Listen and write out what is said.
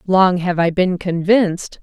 Long have I been convinced